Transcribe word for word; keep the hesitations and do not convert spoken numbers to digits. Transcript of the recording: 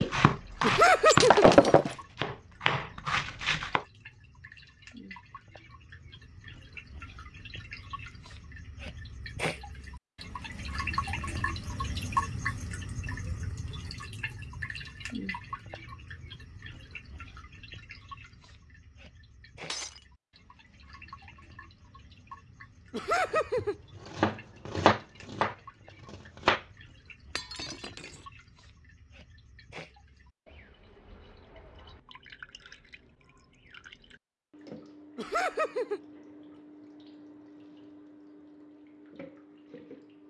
(no speech)